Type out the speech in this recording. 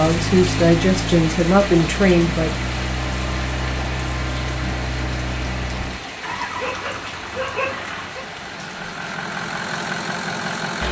dogs whose digestions have not been trained by